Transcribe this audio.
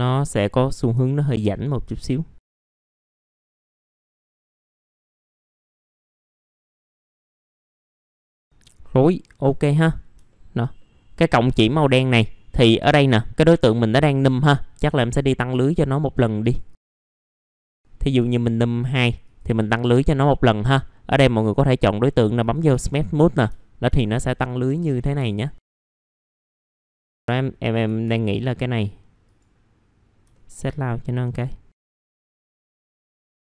nó sẽ có xu hướng nó hơi rãnh một chút xíu. Rồi, ok ha. Đó. Cái cọng chỉ màu đen này thì ở đây nè, cái đối tượng mình nó đang num ha. Chắc là em sẽ đi tăng lưới cho nó một lần đi. Thí dụ như mình num 2 thì mình tăng lưới cho nó một lần ha. Ở đây mọi người có thể chọn đối tượng là bấm vô Smart Mode nè. Đó thì nó sẽ tăng lưới như thế này nhé. Rồi em đang nghĩ là cái này set lao cho nó một cái.